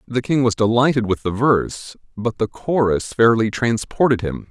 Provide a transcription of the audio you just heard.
The king was delighted with the verse, but the chorus fairly transported him.